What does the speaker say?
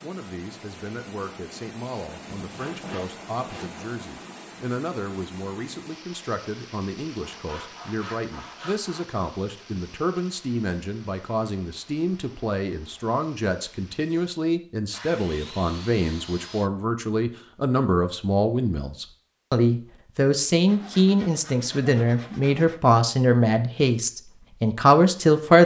One of these has been at work at St. Malo on the French coast opposite Jersey, and another was more recently constructed on the English coast near Brighton. This is accomplished in the turbine steam engine by causing the steam to play in strong jets continuously and steadily upon vanes which form virtually a number of small windmills. Those same keen instincts within her made her pause in her mad haste, and cower still farther